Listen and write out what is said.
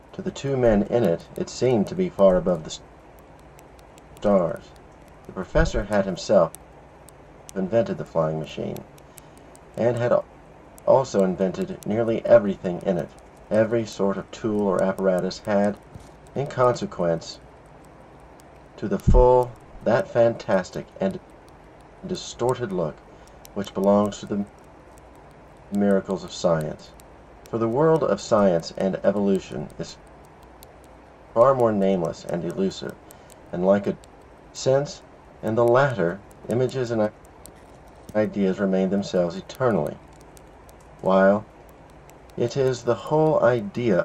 To the two men in it, it seemed to be far above the stars. The professor had himself invented the flying machine, and had also invented nearly everything in it. Every sort of tool or apparatus had, in consequence, to the full that fantastic and distorted look which belongs to the miracles of science. For the world of science and evolution is far more nameless and elusive, and like a since in the latter images and ideas remain themselves eternally, while it is the whole idea